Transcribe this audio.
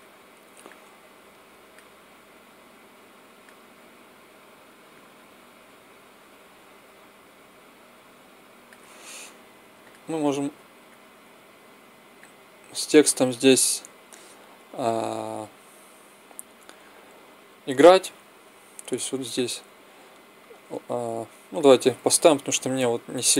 Мы можем с текстом здесь играть. То есть вот здесь, ну давайте поставим, потому что мне вот не сильно